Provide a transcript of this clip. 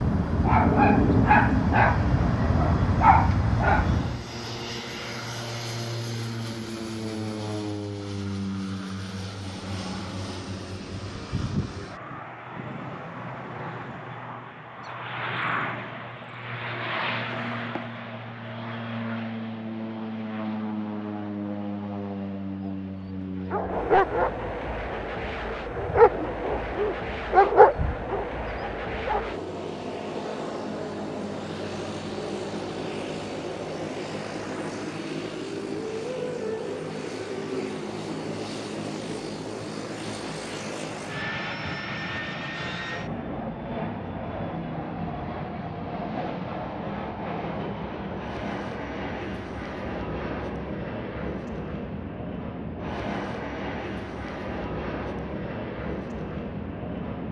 (no speech)